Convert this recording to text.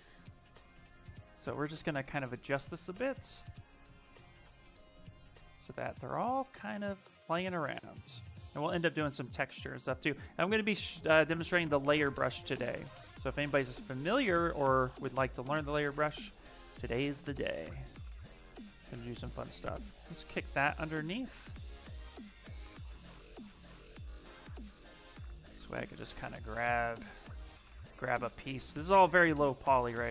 So we're just going to kind of adjust this a bit so that they're all kind of playing around. And we'll end up doing some textures up too. I'm going to be demonstrating the layer brush today. So if anybody's familiar or would like to learn the layer brush, today is the day. Gonna do some fun stuff. Let's kick that underneath. This way I can just kind of grab a piece. This is all very low poly right